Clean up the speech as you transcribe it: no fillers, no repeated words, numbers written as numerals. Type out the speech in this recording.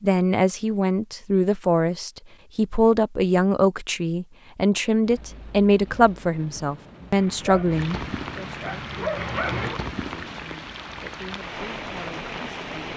Then, as he went through the forest, he pulled up a young oak tree and trimmed it and made a club for himself. Men struggling.